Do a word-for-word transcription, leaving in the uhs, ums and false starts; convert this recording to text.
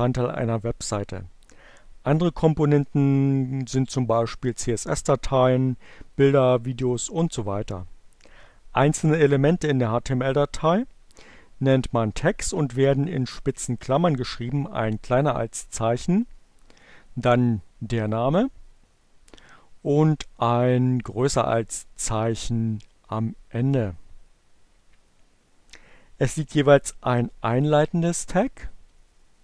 Bestandteil einer Webseite. Andere Komponenten sind zum Beispiel C S S-Dateien, Bilder, Videos und so weiter. Einzelne Elemente in der H T M L-Datei nennt man Tags und werden in spitzen Klammern geschrieben, ein kleiner als Zeichen, dann der Name und ein größer als Zeichen am Ende. Es liegt jeweils ein einleitendes Tag